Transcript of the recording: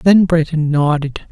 Then Breton nodded.